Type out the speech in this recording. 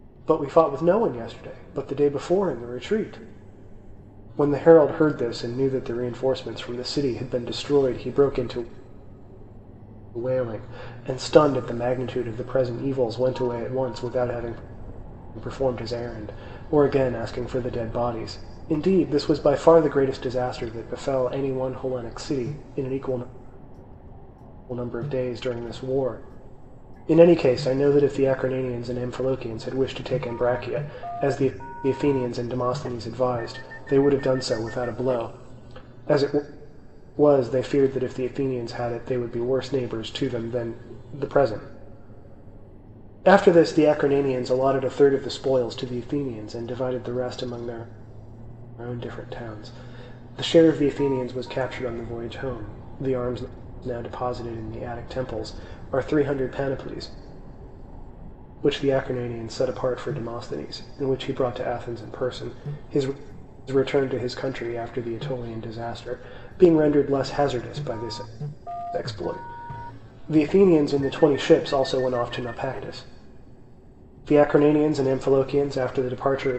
But we fought with no one yesterday, but the day before in the retreat." When the herald heard this and knew that the reinforcements from the city had been destroyed, he broke into wailing, and stunned at the magnitude of the present evils went away at once without having performed his errand, or again asking for the dead bodies. Indeed, this was by far the greatest disaster that befell any one Hellenic city in an equal number of days during this war. In any case, I know that if the Acarnanians and Amphilochians had wished to take Ambracia, as the Athenians and Demosthenes advised, they would have done so without a blow. As it was, they feared that if the Athenians had it, they would be worse neighbours to them than the present. After this, the Acarnanians allotted a third of the spoils to the Athenians, and divided the rest among their own different towns. The share of the Athenians was captured on the voyage home. The arms now deposited in the Attic temples are 300 panoplies, which the Acarnanians set apart for Demosthenes, and which he brought to Athens in person, his return to his country after the Aetolian disaster being rendered less hazardous by this exploit. The Athenians in the 20 ships also went off to Naupactus. The Acarnanians and Amphilochians, after the departure